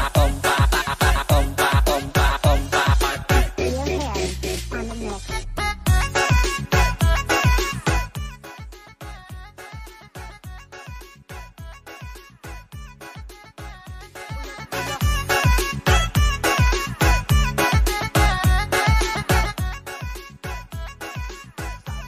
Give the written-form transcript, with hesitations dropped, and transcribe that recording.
(no speech)